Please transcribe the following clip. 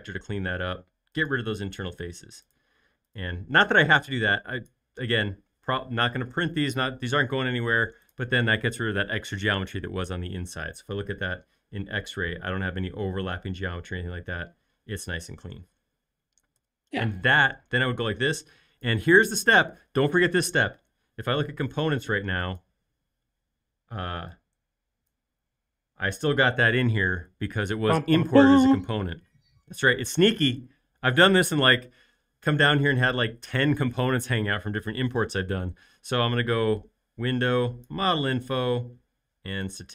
to clean that up, get rid of those internal faces. And not that I have to do that. Again, not going to print these. These aren't going anywhere. But then that gets rid of that extra geometry that was on the inside. So if I look at that in X-ray, I don't have any overlapping geometry or anything like that. It's nice and clean. Yeah. And then I would go like this. And here's the step. Don't forget this step. If I look at components right now, I still got that in here because it was imported as a component. That's right. It's sneaky. I've done this and like come down here and had like 10 components hanging out from different imports I've done. So I'm going to go Window, Model Info, and